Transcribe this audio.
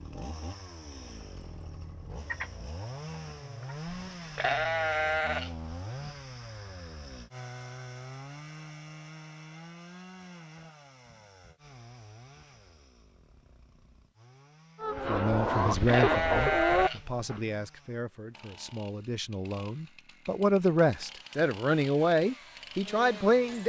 For a note from his grandfather, he'll possibly ask Fairford for a small additional loan. But what of the rest? Instead of running away, he tried playing